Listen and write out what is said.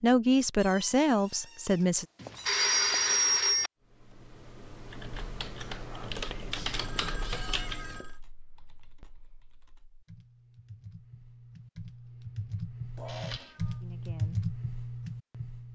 "No geese but ourselves," said Mrs. again.